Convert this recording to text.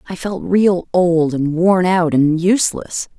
I felt real old and worn out and useless.